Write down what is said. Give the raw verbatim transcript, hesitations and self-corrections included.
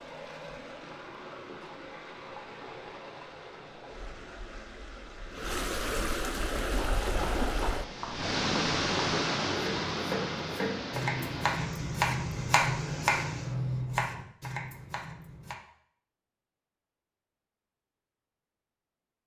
(no speech)